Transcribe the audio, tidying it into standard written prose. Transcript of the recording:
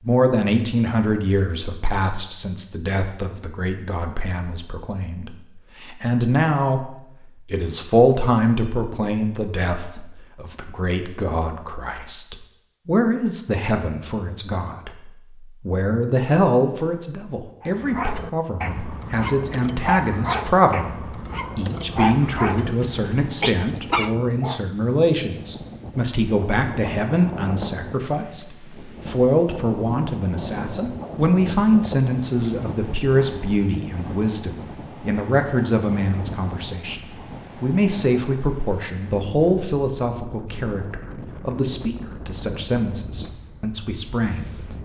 More than 1800 years have passed since the death of the great god Pan was proclaimed. And now it is full time to proclaim the death of the great god Christ. Where is the heaven for its God? Where the hell for its devil? Every proverb has its antagonist proverb, each being true to a certain extent or in certain relations. Must he go back to heaven unsacrificed, foiled for want of an assassin? When we find sentences of the purest beauty and wisdom in the records of a man's conversation, we may safely proportion the whole philosophical character of the speaker to such sentences, whence we sprang.